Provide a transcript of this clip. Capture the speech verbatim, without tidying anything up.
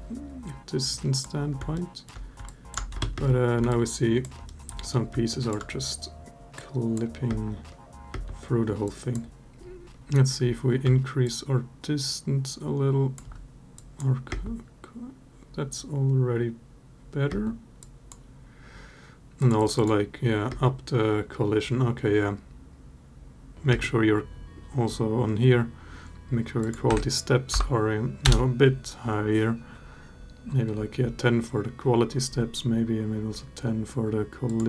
distance standpoint. But uh, now we see some pieces are just clipping through the whole thing. Let's see if we increase our distance a little. Or that's already better. And also, like, yeah, up the collision. Okay, yeah. Make sure you're also on here. Make sure your quality steps are you know, a bit higher. Maybe like, yeah, ten for the quality steps, maybe, and maybe also ten for the collision.